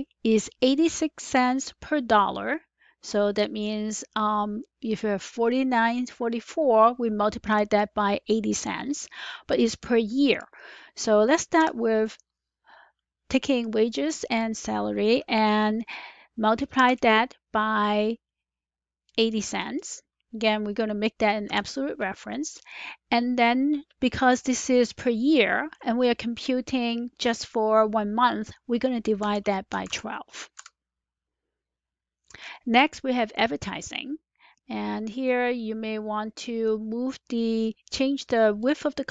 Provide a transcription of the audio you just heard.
is 86 cents per dollar. So that means if you have 49.44, we multiply that by 80 cents, but it's per year. So let's start with taking wages and salary and multiply that by 80 cents. Again, we're going to make that an absolute reference. And then because this is per year and we are computing just for 1 month, we're going to divide that by 12. Next, we have advertising. And here you may want to change the width of the